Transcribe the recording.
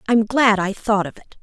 I'm glad I thought of it.